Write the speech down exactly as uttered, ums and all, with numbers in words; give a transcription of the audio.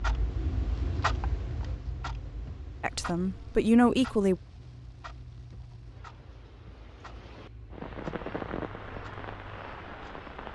them, but you know equally